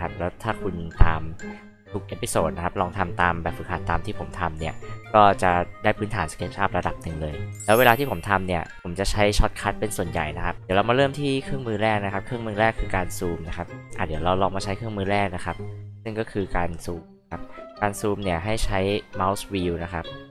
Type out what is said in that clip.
ครับแล้วถ้าคุณตามทุกเอพิโซดนะครับลองทำตามแบบฝึกหัดตามที่ผมทำเนี่ยก็จะได้พื้นฐาน SketchUp ระดับหนึ่งเลยแล้วเวลาที่ผมทำเนี่ยผมจะใช้ช็อตคัทเป็นส่วนใหญ่นะครับเดี๋ยวเรามาเริ่มที่เครื่องมือแรกนะครับเครื่องมือแรกคือการซูมนะครับเดี๋ยวเราลองมาใช้เครื่องมือแรกนะครับซึ่งก็คือการซูมครับการซูมเนี่ยให้ใช้ Mouse Wheel นะครับ